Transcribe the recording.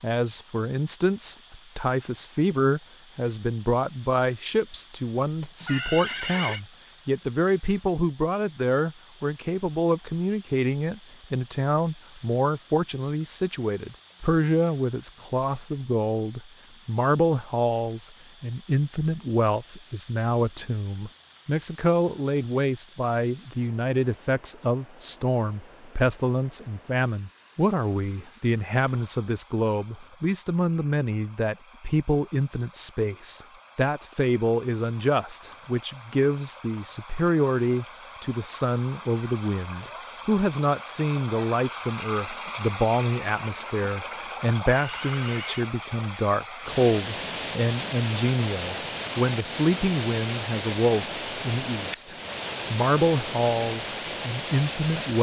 as, for instance, typhus fever has been brought by ships to one seaport town, yet the very people who brought it there were incapable of communicating it in a town more fortunately situated. Persia, with its cloth of gold, marble halls, and infinite wealth, is now a tomb. Mexico, laid waste by the united effects of storm, pestilence, and famine. What are we, the inhabitants of this globe, least among the many that people infinite space? That fable is unjust, which gives the superiority to the sun over the wind. Who has not seen the lightsome earth, the balmy atmosphere, and basking nature become dark, cold, and ungenial, when the sleeping wind has awoke in the east? Marble halls and infinite